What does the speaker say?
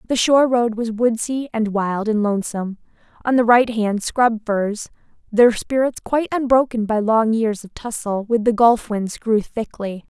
The shore road was woodsy and wild and lonesome. On the right hand, scrub firs, their spirits quite unbroken by long years of tussle with the gulf winds, grew thickly.